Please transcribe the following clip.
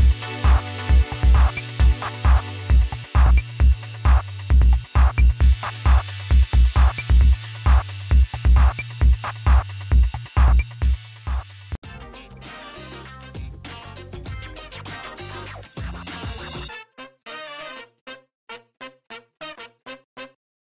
(no speech)